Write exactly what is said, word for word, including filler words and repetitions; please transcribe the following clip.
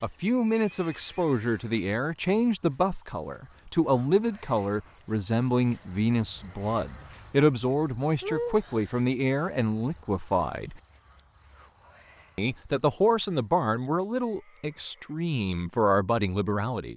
A few minutes of exposure to the air changed the buff color to a livid color resembling venous blood. It absorbed moisture quickly from the air and liquefied. That the horse and the barn were a little extreme for our budding liberality.